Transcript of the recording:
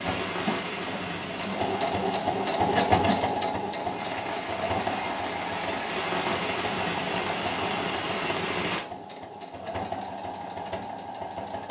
(no speech)